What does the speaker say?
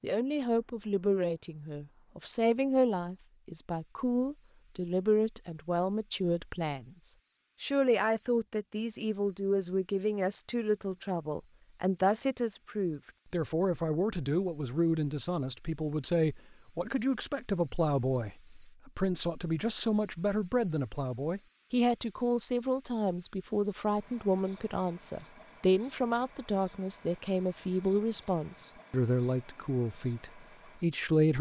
The only hope of liberating her, of saving her life, is by cool, deliberate, and well-matured plans. Surely I thought that these evildoers were giving us too little trouble, and thus it is proved. Therefore, if I were to do what was rude and dishonest, people would say, "What could you expect of a ploughboy? A prince ought to be just so much better bred than a ploughboy." He had to call several times before the frightened woman could answer. Then, from out the darkness, there came a feeble response. Under their light, cool feet, each laid